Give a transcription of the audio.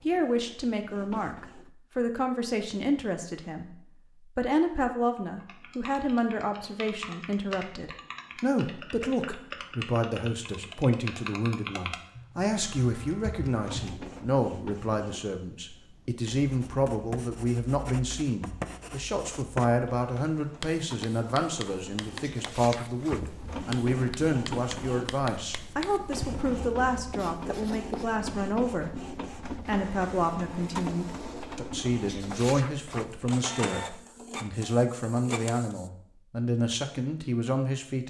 Pierre wished to make a remark, for the conversation interested him, but Anna Pavlovna, who had him under observation, interrupted. "No, but look," replied the hostess, pointing to the wounded man. "I ask you if you recognize him." "No," replied the servants. "It is even probable that we have not been seen. The shots were fired about 100 paces in advance of us in the thickest part of the wood, and we returned to ask your advice." "I hope this will prove the last drop that will make the glass run over," Anna Pavlovna continued. Succeeded in drawing his foot from the stirrup and his leg from under the animal, and in a second he was on his feet